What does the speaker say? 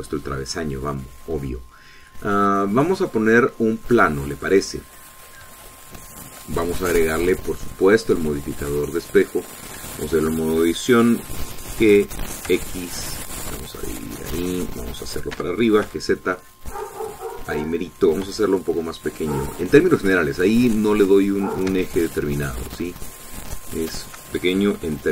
puesto el travesaño, vamos, obvio. Vamos a poner un plano, ¿le parece? Vamos a agregarle, por supuesto, el modificador de espejo. Vamos a hacerlo en modo edición, que X, vamos a dividir ahí, vamos a hacerlo para arriba, que Z, ahí merito, vamos a hacerlo un poco más pequeño. En términos generales, ahí no le doy un eje determinado, ¿sí? Es pequeño en términos